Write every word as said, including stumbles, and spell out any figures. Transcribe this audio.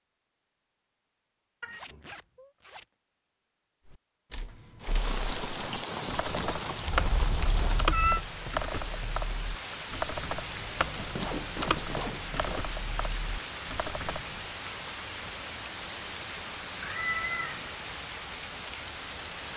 (no speech)